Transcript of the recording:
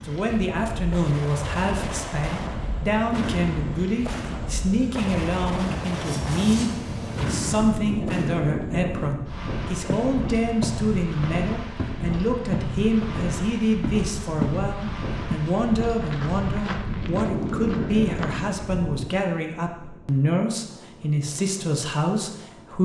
So when the afternoon was half spent, down came the bully, sneaking along into the mead with something under her apron. His old dame stood in the meadow and looked at him as he did this for a while, and wondered what it could be her husband was gathering up. A nurse in his sister's house